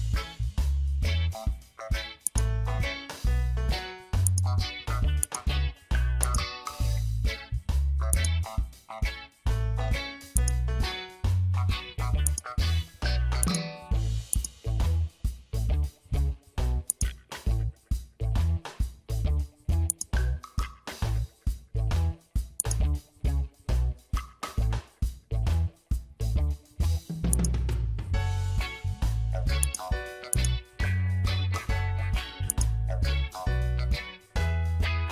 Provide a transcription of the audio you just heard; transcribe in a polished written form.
(no speech)